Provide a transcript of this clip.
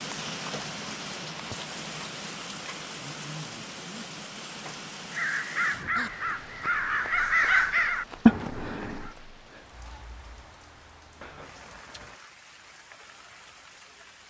(no speech)